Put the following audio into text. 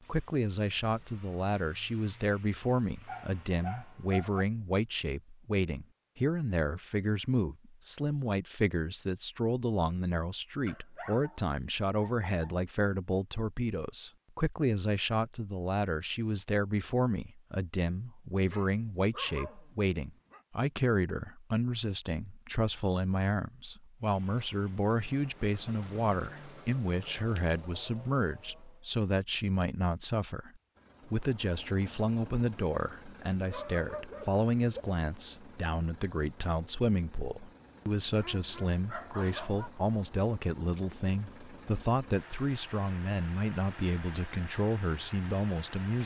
Quickly as I shot to the ladder she was there before me, a dim, wavering, white shape, waiting. Here and there figures moved, slim white figures that strolled along the narrow street, or at times shot overhead like veritable torpedoes. Quickly as I shot to the ladder she was there before me, a dim, wavering, white shape, waiting. I carried her, unresisting, trustful in my arms, while Mercer bore a huge basin of water, in which her head was submerged, so that she might not suffer. With a gesture he flung open the door, and I stared, following his glance, down at the great tiled swimming pool. It was such a slim, graceful, almost delicate little thing. The thought that 3 strong men might not be able to control her seemed almost amusing.